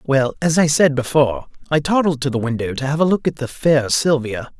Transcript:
Well, as I said before, I toddled to the window to have a look at the fair Sylvia.